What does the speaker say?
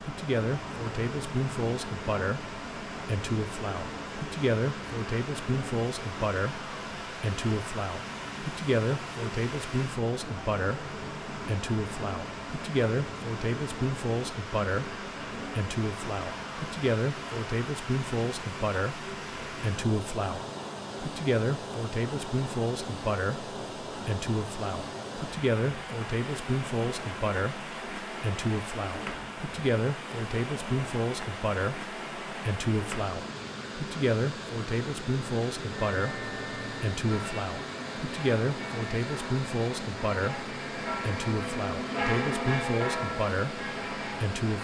Put together 4 tablespoonfuls of butter and 2 of flour. Put together 4 tablespoonfuls of butter and 2 of flour. Put together 4 tablespoonfuls of butter and 2 of flour. Put together 4 tablespoonfuls of butter and 2 of flour. Put together 4 tablespoonfuls of butter and 2 of flour. Put together 4 tablespoonfuls of butter and 2 of flour. Put together 4 tablespoonfuls of butter and 2 of flour. Put together 4 tablespoonfuls of butter and 2 of flour. Put together 4 tablespoonfuls of butter and 2 of flour. Put together 4 tablespoonfuls of butter and 2 of flour. Tablespoonfuls of butter and 2 of